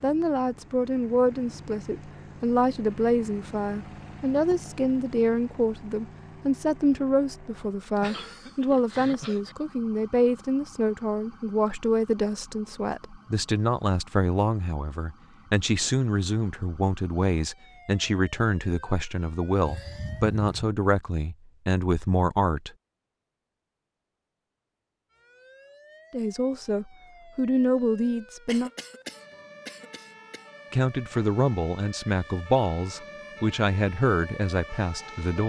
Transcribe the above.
Then the lads brought in wood and split it, and lighted a blazing fire, and others skinned the deer and quartered them, and set them to roast before the fire, and while the venison was cooking they bathed in the snow torrent and washed away the dust and sweat. This did not last very long, however, and she soon resumed her wonted ways, and she returned to the question of the will, but not so directly, and with more art. Days also, who do noble deeds, but not counted for the rumble and smack of balls, which I had heard as I passed the door.